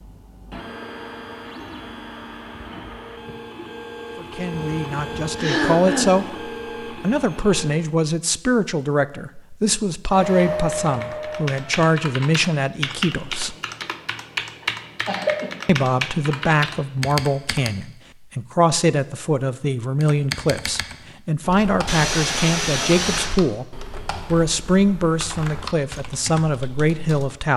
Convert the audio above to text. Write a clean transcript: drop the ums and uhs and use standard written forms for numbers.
Ken Lee, not just to call it so. Another personage was its spiritual director. This was Padre Passan, who had charge of the mission at Iquitos. Bob to the back of Marble Canyon and cross it at the foot of the Vermilion Cliffs and find our packers camped at Jacob's Pool, where a spring bursts from the cliff at the summit of a great hill of talc.